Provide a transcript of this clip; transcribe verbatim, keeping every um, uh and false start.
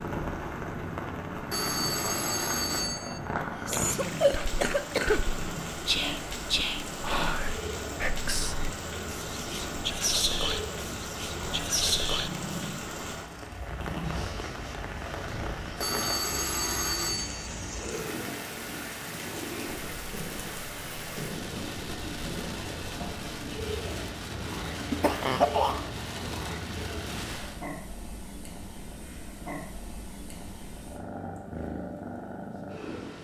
(no speech)